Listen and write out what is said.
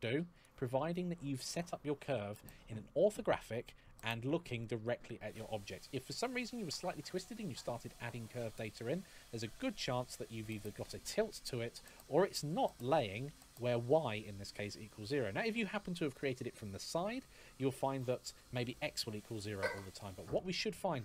do, providing that you've set up your curve in an orthographic and looking directly at your object. If for some reason you were slightly twisted and you started adding curve data in, there's a good chance that you've either got a tilt to it or it's not laying where y in this case equals 0. Now if you happen to have created it from the side, you'll find that maybe x will equal 0 all the time, but what we should find